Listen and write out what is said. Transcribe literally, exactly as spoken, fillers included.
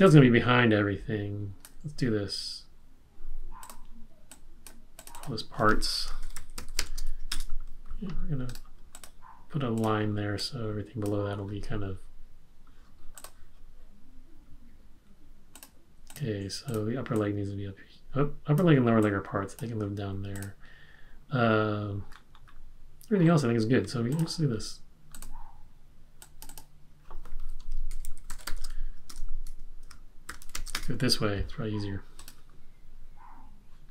It's going to be behind everything. Let's do this. All those parts. And we're going to put a line there so everything below that will be kind of... Okay, so the upper leg needs to be up here. Oh, upper leg and lower leg are parts. They can live down there. Uh, everything else I think is good. So we can just do this. Do it this way. It's probably easier.